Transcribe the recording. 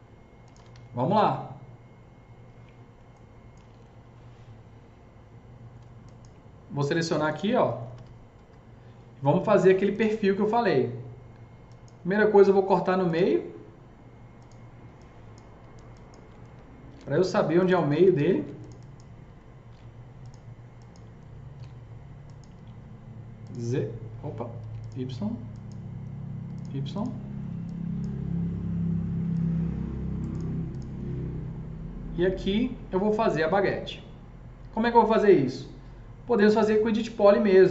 Vamos lá. Vou selecionar aqui, ó. Vamos fazer aquele perfil que eu falei. Primeira coisa, eu vou cortar no meio. Para eu saber onde é o meio dele. 'Y'. E aqui eu vou fazer a baguete. Como é que eu vou fazer isso? Podemos fazer com o Edit Poly mesmo.